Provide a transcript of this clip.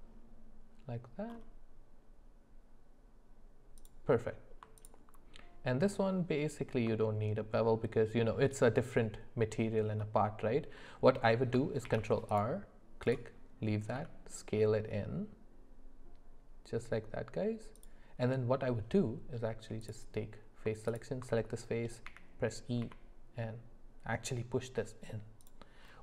like that. Perfect. And this one, basically you don't need a bevel because you know it's a different material and a part, right? What I would do is Control R, click, leave that, scale it in, just like that, guys. And then what I would do is actually just take face selection, select this face, press E, and actually push this in.